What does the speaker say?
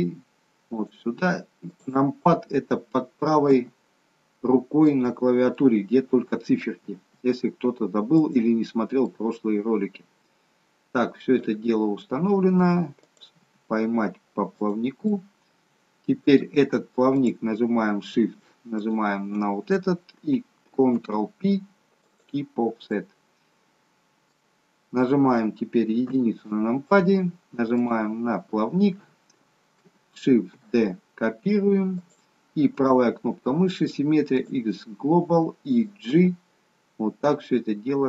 вот сюда. Нампад это под правой рукой на клавиатуре, где только циферки. Если кто-то забыл или не смотрел прошлые ролики. Так, все это дело установлено. Поймать по плавнику. Теперь этот плавник нажимаем Shift, нажимаем на вот этот и Ctrl-P, Keep Offset. Нажимаем теперь единицу на нампаде, нажимаем на плавник, Shift-D копируем и правая кнопка мыши, симметрия X Global и G. Вот так все это дело